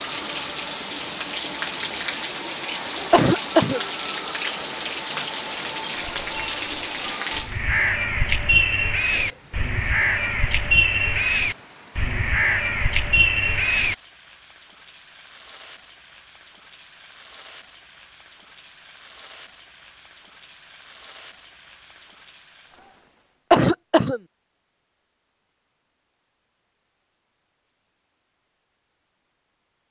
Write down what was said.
(no speech)